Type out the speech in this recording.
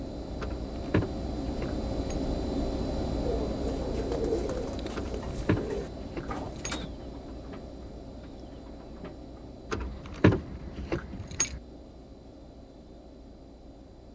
(no speech)